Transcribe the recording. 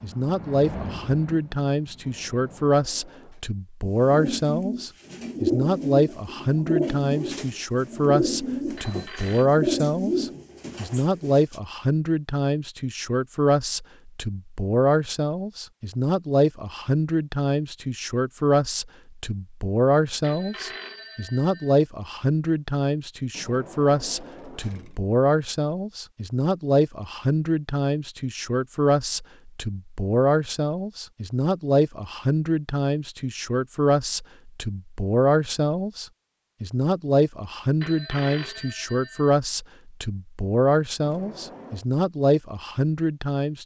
Is not life 100 times too short for us to bore ourselves? Is not life 100 times too short for us to bore ourselves? Is not life 100 times too short for us to bore ourselves? Is not life 100 times too short for us to bore ourselves? Is not life 100 times too short for us to bore ourselves? Is not life 100 times too short for us to bore ourselves? Is not life 100 times too short for us to bore ourselves? Is not life 100 times too short for us to bore ourselves? Is not life 100 times